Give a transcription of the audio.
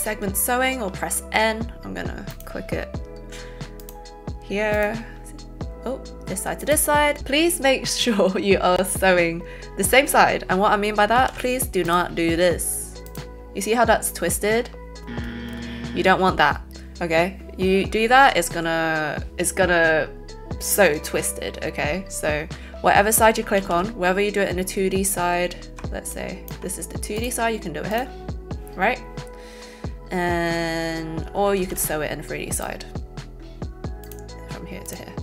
segment sewing or press N. I'm gonna click it here. Oh, this side to this side. Please make sure you are sewing the same side. And what I mean by that, please do not do this. You see how that's twisted? You don't want that, okay? You do that, it's gonna sew twisted, okay? So whatever side you click on, whether you do it in the 2D side, let's say this is the 2D side, you can do it here, right? Or you could sew it in the 3D side from here to here.